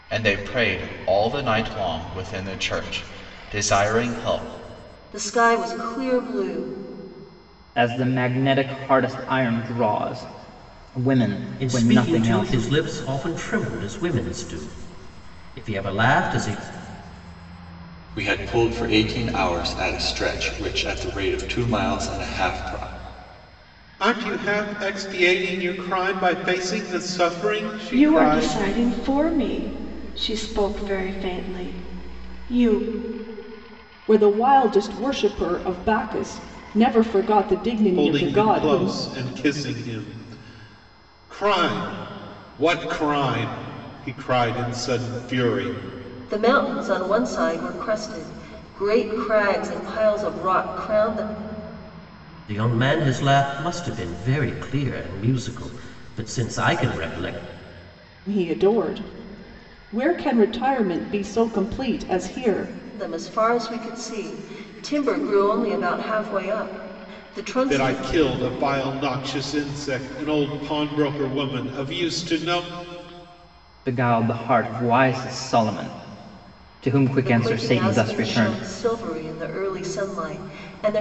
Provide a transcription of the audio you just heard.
And they prayed all the night long within the church, desiring help. The sky was clear blue. As the magnetic hardest iron draws, women, when nothing else. His lips often trembled as women's do. If he ever laughed as he... We had pulled for 18 hours at a stretch, which at the rate of 2.5 miles per hour. Aren't you half expiating your crime by facing the suffering? You are deciding for me, she spoke very faintly. You were the wildest worshipper of Bacchus, never forgot the dignity of the god. Holding him close and kissing him. Crime! What crime? He cried in sudden fury. The mountains on one side were crested. Great crags and piles of rock crowned them. The young man, his laugh must have been very clear and musical, but since I can recollect... He adored. Where can retirement be so complete as here? Them as far as we could see. Timber grew only about halfway up. The trunks... That I killed a vile, noxious insect, an old pawnbroker woman of use to no... Beguiled the heart of wisest Solomon, to whom quick answer Satan thus returned. Silvery in the early sunlight, and